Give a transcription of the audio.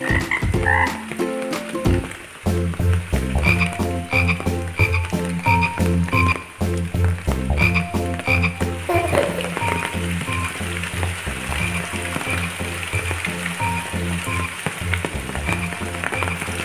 (no speech)